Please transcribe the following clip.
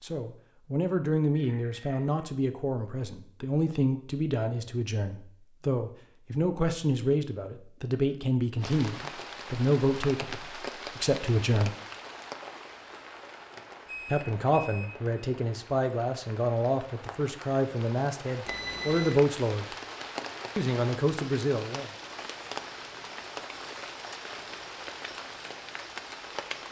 So, whenever during the meeting there is found not to be a quorum present, the only thing to be done is to adjourn. Though, if no question is raised about it, the debate can be continued, but no vote taken, except to adjourn. Captain Coffin, who had taken his spyglass and gone aloft at the first cry from the masthead, ordered the boats lowered. Cruising on the coast of Brazil.